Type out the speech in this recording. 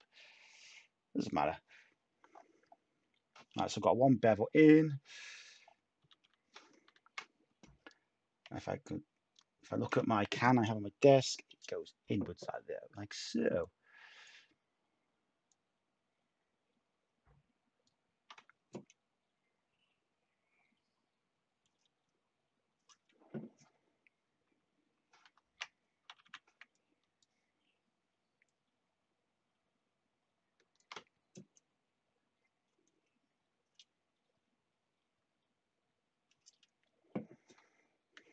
Doesn't matter. Right, so I've got one bevel in. If I look at my can I have on my desk, it goes inwards like that, like so.